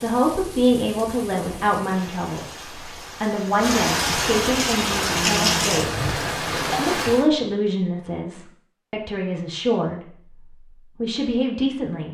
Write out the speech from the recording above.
The hope of being able to live without money trouble, and the one day escaping from the eternal state. What a foolish illusion this is. Victory is assured. We should behave decently.